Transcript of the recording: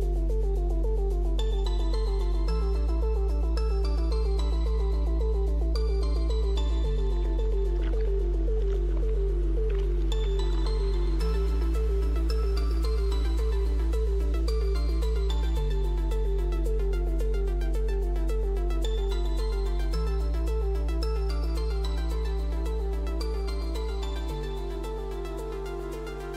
(no speech)